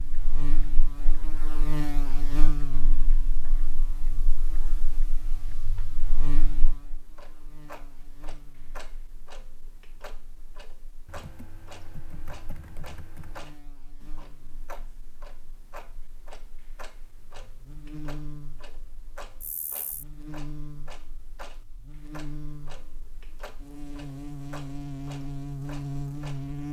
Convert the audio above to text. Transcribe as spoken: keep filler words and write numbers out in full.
(no speech)